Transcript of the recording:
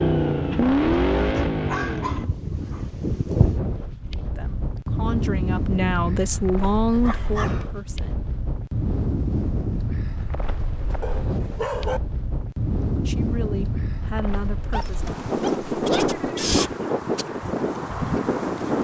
Them conjuring up now this longed for person. She really had another purpose.